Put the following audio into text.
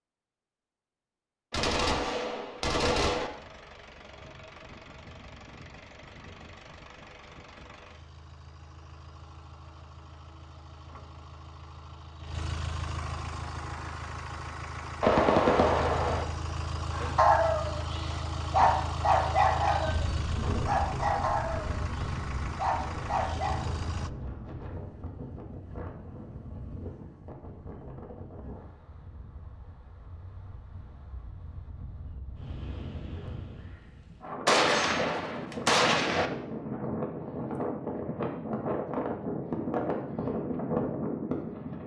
(no speech)